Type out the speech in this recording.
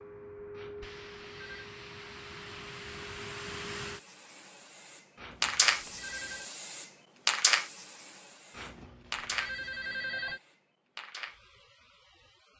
(no speech)